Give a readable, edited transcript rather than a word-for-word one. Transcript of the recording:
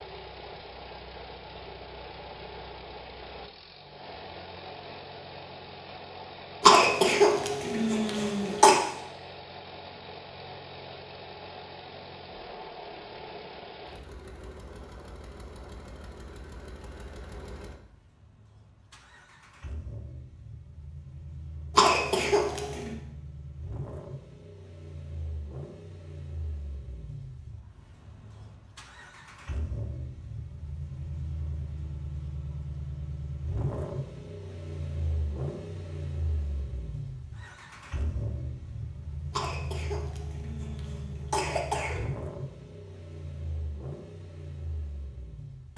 (no speech)